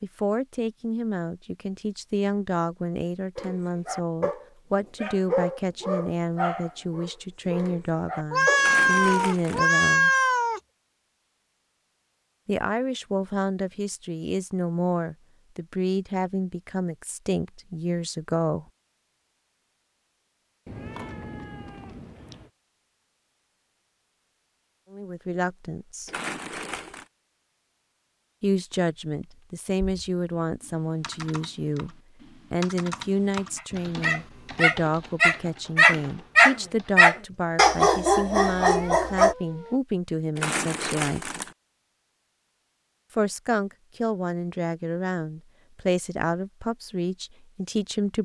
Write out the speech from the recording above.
Before taking him out, you can teach the young dog when 8 or 10 months old what to do by catching an animal that you wish to train your dog on and leading it around. The Irish Wolfhound of history is no more, the breed having become extinct years ago. Only with reluctance. Use judgment, the same as you would want someone to use you, and in a few nights' training, your dog will be catching game. Teach the dog to bark by hissing him on and clapping, whooping to him and such like. For a skunk, kill one and drag it around. Place it out of pup's reach and teach him to